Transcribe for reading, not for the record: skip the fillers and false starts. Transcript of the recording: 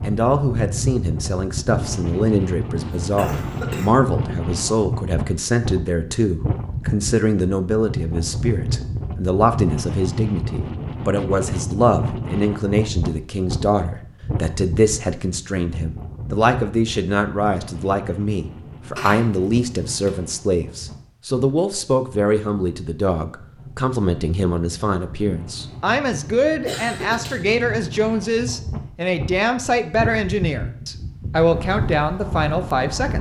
and all who had seen him selling stuffs in the linen-draper's bazaar marveled how his soul could have consented thereto, considering the nobility of his spirit and the loftiness of his dignity. But it was his love and inclination to the king's daughter that to this had constrained him. The like of thee should not rise to the like of me, for I am the least of servants' slaves. So the wolf spoke very humbly to the dog, complimenting him on his fine appearance. I'm as good an astrogator as Jones is, and a damn sight better engineer. I will count down the final 5 seconds.